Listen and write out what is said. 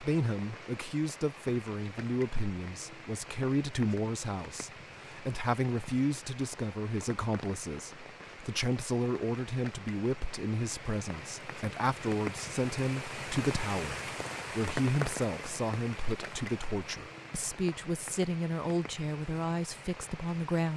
Bainham, accused of favoring the new opinions, was carried to More's house, and having refused to discover his accomplices, the Chancellor ordered him to be whipped in his presence, and afterwards sent him to the Tower, where he himself saw him put to the torture. Speech was sitting in her old chair with her eyes fixed upon the ground.